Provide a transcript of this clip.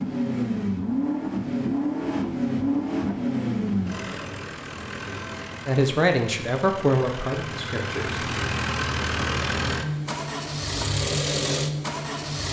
That his writing should ever form a part of the scriptures.